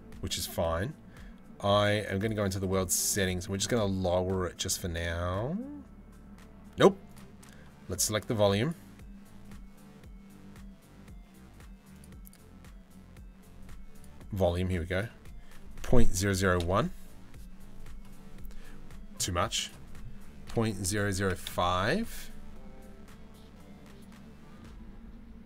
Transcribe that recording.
which is fine. I am going to go into the world settings. We're just going to lower it just for now. Nope. Let's select the volume. Volume, here we go. 0.001. Too much. 0.005.